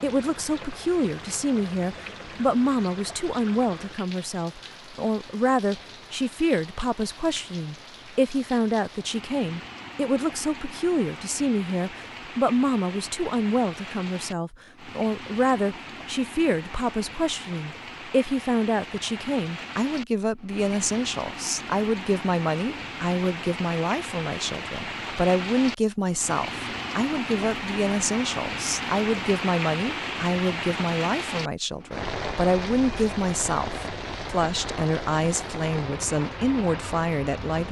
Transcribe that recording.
It would look so peculiar to see me here, but Mama was too unwell to come herself, or rather, she feared Papa's questioning. If he found out that she came, it would look so peculiar to see me here, but Mama was too unwell to come herself, or rather, she feared Papa's questioning. If he found out that she came, I would give up the unessentials. I would give my money. I would give my life for my children. But I wouldn't give myself. I would give up the unessentials. I would give my money. I would give my life for my children. But I wouldn't give myself. Flushed and her eyes flamed with some inward fire that lighted